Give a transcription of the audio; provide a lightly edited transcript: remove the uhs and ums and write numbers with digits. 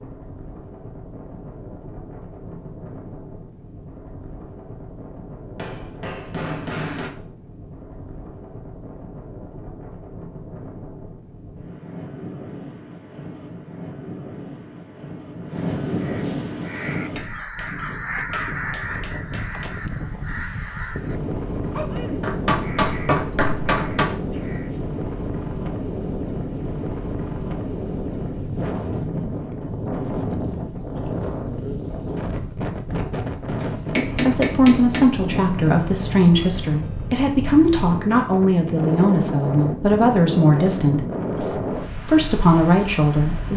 It forms an essential chapter of this strange history. It had become the talk not only of the Leona settlement, but of others more distant. First upon the right shoulder,